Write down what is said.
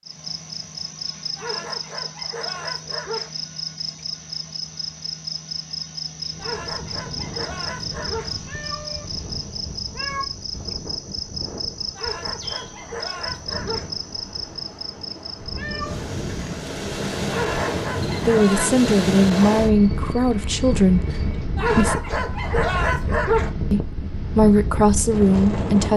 They were the center of an admiring crowd of children. Margaret crossed the room and touched